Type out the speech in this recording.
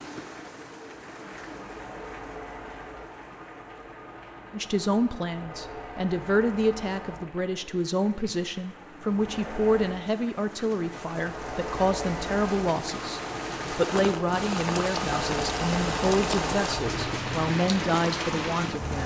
his own plans and diverted the attack of the British to his own position, from which he poured in a heavy artillery fire that caused them terrible losses, but lay rotting in warehouses and in the holds of vessels, while men died for the want of them.